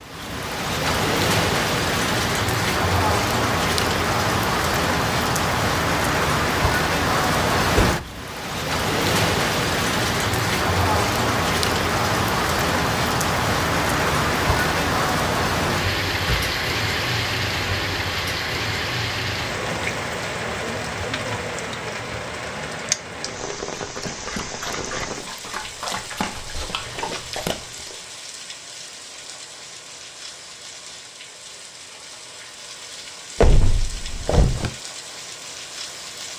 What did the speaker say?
(no speech)